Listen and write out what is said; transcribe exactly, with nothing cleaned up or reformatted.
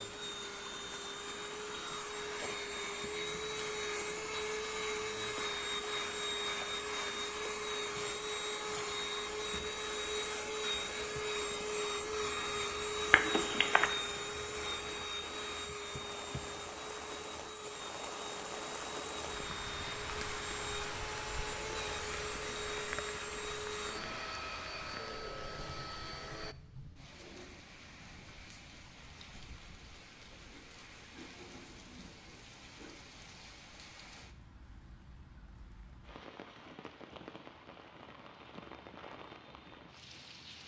(no speech)